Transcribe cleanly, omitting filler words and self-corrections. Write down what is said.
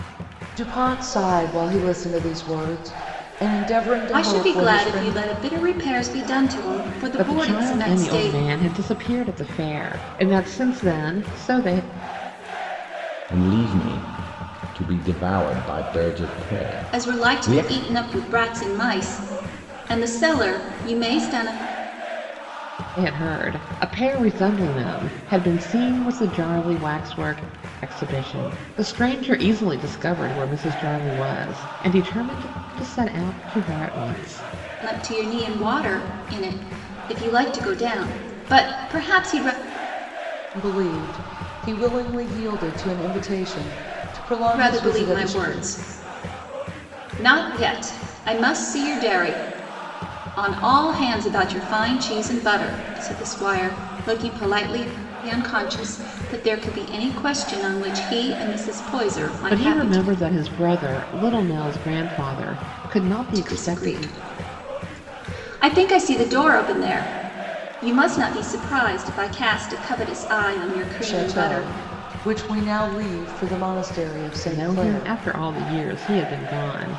DuPont sighed while he listened to these words, and endeavoring to I should be glad if you let a bit of repairs be done to him for the boardings the next day. But the old man had disappeared at the fair, and that since then, so they... And leave me to be devoured by birds of prey. As we're like to be eaten up with rats and mice. And the cellar, you may stand up... They had heard. A pair resembling them had been seen with the Jarley waxwork exhibition. The stranger easily discovered where Mrs. Jarley was, and determined to set out to her at once. Up to your knee in water in it, if you like to go down. But perhaps he'd believed he willingly yielded to an invitation to prolong his visit. Rather believe my words. Not yet. I must see your dairy. On all hands about your fine cheese and butter, said the squire, looking politely unconscious that there could be any question on which he and Mrs. Poyser might But he remembered that his brother, Little Nell's grandfather, could not be expected. I think I see the door open there. You must not be surprised if I cast a covetous eye on your cream and butter. Which we now leave for the monastery of St. Clair. After all the years he had been gone,